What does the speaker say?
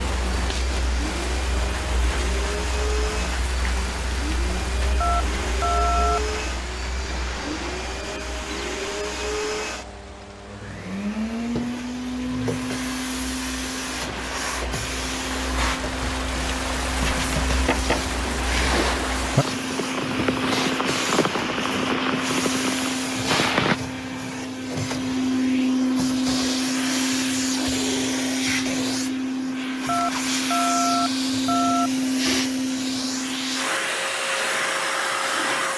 (no speech)